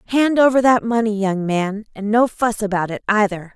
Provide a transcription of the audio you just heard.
Hand over that money, young man, and no fuss about it either.